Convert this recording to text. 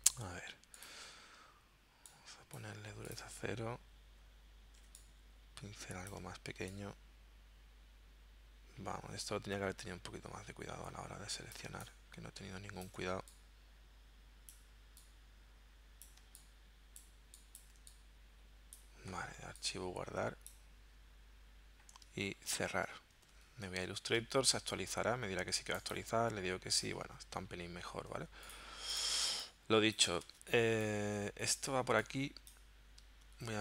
A ver. Vamos a ponerle dureza 0. Pincel algo más pequeño. Vamos, esto tenía que haber tenido un poquito más de cuidado a la hora de seleccionar, que no he tenido ningún cuidado. Vale, archivo, guardar y cerrar. Me voy a Illustrator, se actualizará, me dirá que sí que va a actualizar, le digo que sí, bueno, está un pelín mejor, ¿vale? Lo dicho, esto va por aquí.